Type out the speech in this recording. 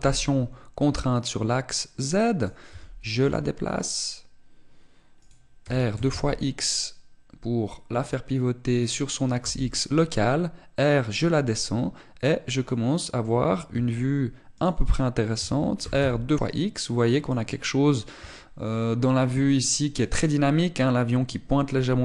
rotation contrainte sur l'axe Z, je la déplace. R 2 fois X pour la faire pivoter sur son axe X local. R, je la descends et je commence à avoir une vue à peu près intéressante. R 2 fois X, vous voyez qu'on a quelque chose dans la vue ici qui est très dynamique, hein, l'avion qui pointe légèrement